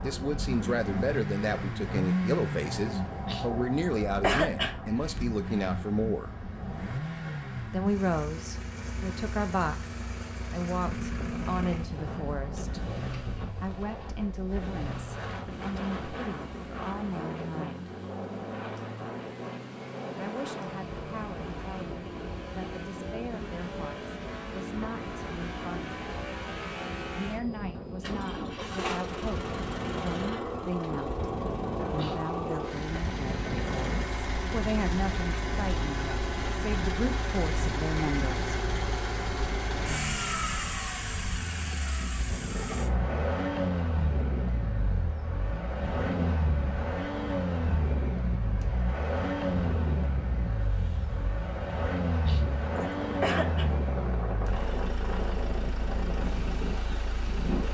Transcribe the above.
This wood seems rather better than that we took in at Yellow Faces, but we're nearly out again and must be looking out for more. Then we rose. We took our buck and walked on into the forest. I wept in deliverance and in pity for all mankind. I wished I had the power to tell them that the despair of their hearts was not to be funny, and their night was not without hope. Then they knelt and bowed their burning head before us, for they had nothing to fight me with save the brute force of their numbers.